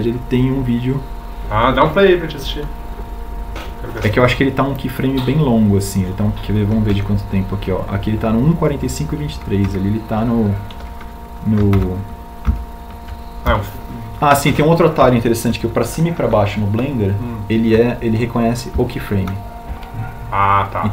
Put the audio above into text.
Ele tem um vídeo... Ah, dá um play aí pra gente assistir. É que eu acho que ele tá um keyframe bem longo, assim. Ele tá um... Vamos ver de quanto tempo aqui, ó. Aqui ele tá no 1:45:23. Ali ele tá no... Ah, sim, tem um outro atalho interessante que pra cima e pra baixo no Blender, ele reconhece o keyframe. Ah, tá.